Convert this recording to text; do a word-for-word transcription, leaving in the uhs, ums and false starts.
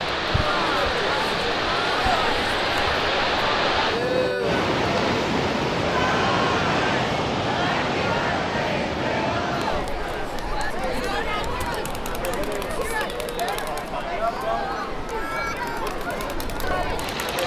(no speech)